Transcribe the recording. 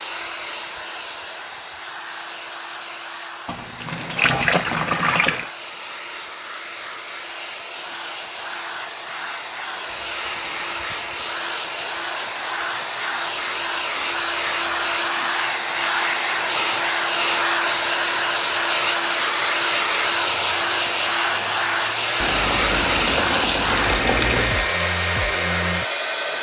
(no speech)